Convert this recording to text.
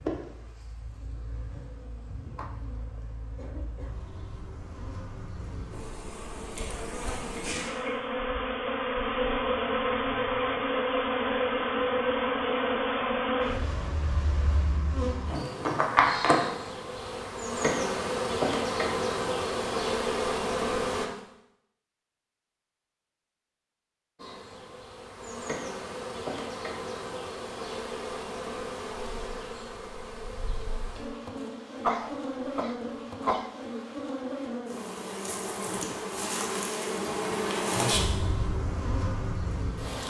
(no speech)